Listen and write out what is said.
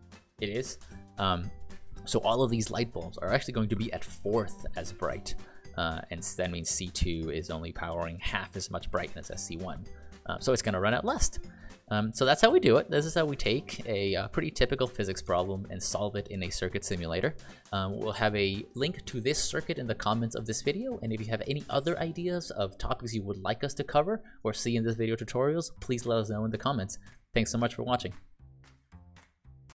it is. So all of these light bulbs are actually going to be at 1/4 as bright, and that means C2 is only powering half as much brightness as C1. So it's going to run out less. So that's how we do it. This is how we take a pretty typical physics problem and solve it in a circuit simulator. We'll have a link to this circuit in the comments of this video, and if you have any other ideas of topics you would like us to cover or see in this video tutorials, please let us know in the comments. Thanks so much for watching.